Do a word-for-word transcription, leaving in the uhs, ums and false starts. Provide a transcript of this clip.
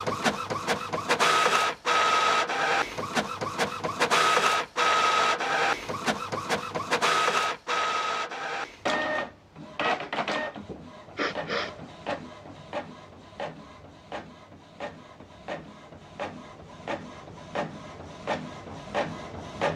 (no speech)